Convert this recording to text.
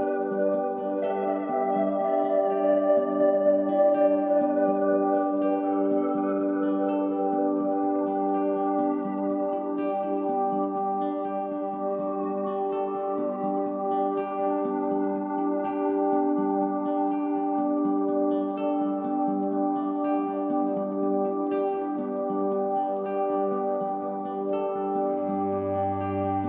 (no speech)